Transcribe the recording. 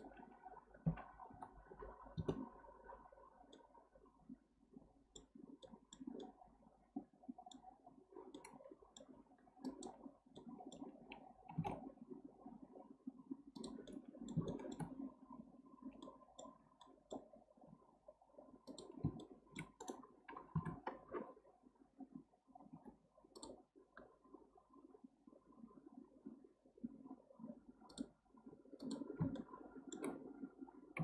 (no speech)